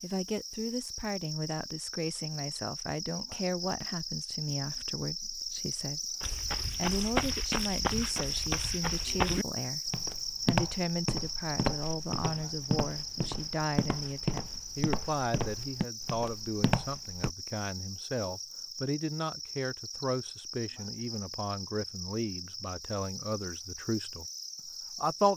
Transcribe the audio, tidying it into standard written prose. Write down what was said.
If I get through this parting without disgracing myself, I don't care what happens to me afterward, she said. And in order that she might do so, she assumed a cheerful air, and determined to depart with all the honors of war if she died in the attempt. He replied that he had thought of doing something of the kind himself, but he did not care to throw suspicion even upon Griffin Leeds by telling others the true story. I thought